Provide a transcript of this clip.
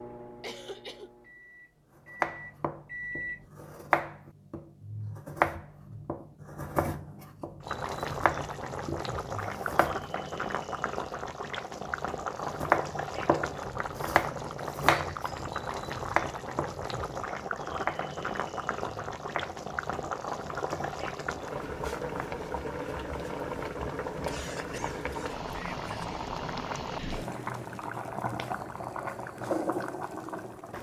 (no speech)